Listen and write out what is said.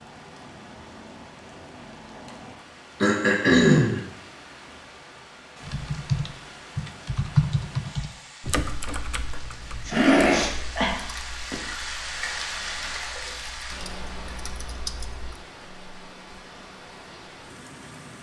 (no speech)